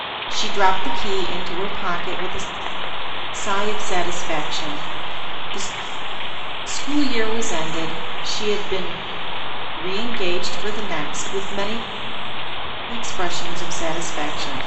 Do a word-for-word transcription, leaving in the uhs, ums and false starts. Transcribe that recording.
She dropped the key into her pocket with a sigh of satisfaction. The school year was ended. She had been re-engaged for the next with many expressions of satisfaction.